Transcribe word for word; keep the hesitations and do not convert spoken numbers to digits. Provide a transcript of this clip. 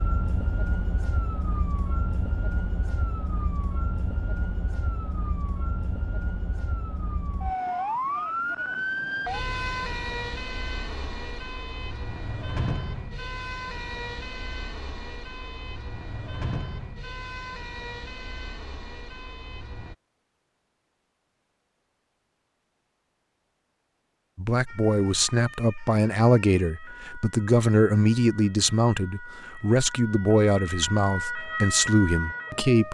Black Boy was snapped up by an alligator, but the governor immediately dismounted, rescued the boy out of his mouth, and slew him. Cape